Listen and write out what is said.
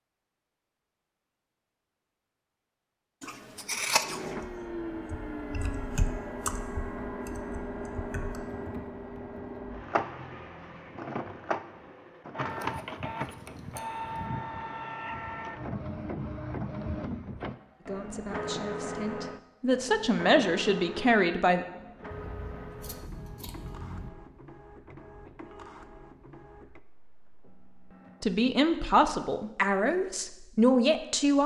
Thoughts about the sheriff's tent? That such a measure should be carried by... to be impossible. Arrows? Nor yet 2